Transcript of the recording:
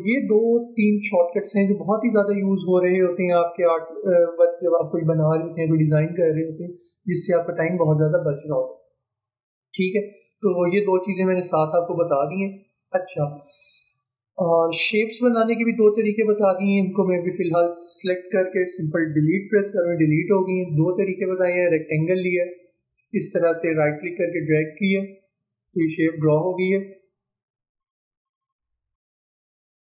ये 2-3 शॉर्टकट्स हैं जो बहुत ही ज़्यादा यूज़ हो रहे होते हैं आपके आर्ट वर्क जब आप कोई बना रहे होते हैं, कोई डिज़ाइन कर रहे होते हैं, जिससे आपका टाइम बहुत ज़्यादा बच रहा होता है। ठीक है, तो ये 2 चीज़ें मैंने साथ आपको बता दी हैं। अच्छा, शेप्स बनाने के भी 2 तरीके बता दिए हैं। इनको मैं भी फ़िलहाल सेलेक्ट करके सिंपल डिलीट प्रेस करूँ, डिलीट हो गई हैं। 2 तरीके बताए हैं। रेक्टेंगल लिया, इस तरह से राइट क्लिक करके ड्रैग किया तो ये शेप ड्रॉ हो गई है।